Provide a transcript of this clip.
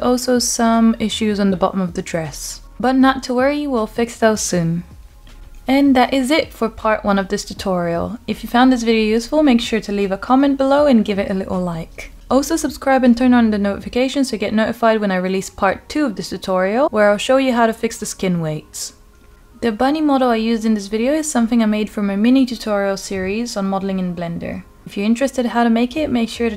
Also some issues on the bottom of the dress. But not to worry, we'll fix those soon. And that is it for part 1 of this tutorial. If you found this video useful, make sure to leave a comment below and give it a little like. Also subscribe and turn on the notifications to get notified when I release part 2 of this tutorial, where I'll show you how to fix the skin weights. The bunny model I used in this video is something I made for my mini tutorial series on modeling in Blender. If you're interested in how to make it, make sure to